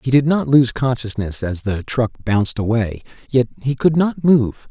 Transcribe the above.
He did not lose consciousness as the truck bounced away, yet he could not move.